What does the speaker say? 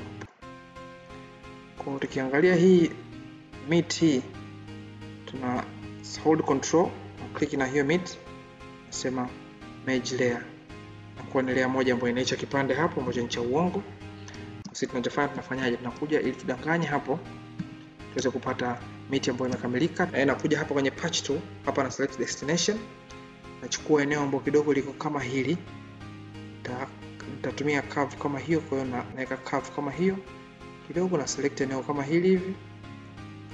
Kwa tukiangalia hii meet hii, tuna hold control na click na hiyo meet, nasema merge layer, na kwa layer moja ambayo inaacha kipande hapo ambacho ni cha uongo. Sisi tunafanyaje? Tunakuja ili tudanganye hapo tuweze kupata meet ambayo imekamilika. Nakuja hapa kwenye patch tool, hapa na select destination, nachukua eneo ambalo kidogo liko kama hili, nitatumia curve kama hiyo, kwa hiyo naweka curve kama hiyo kidogo, na select eneo kama hili hivi,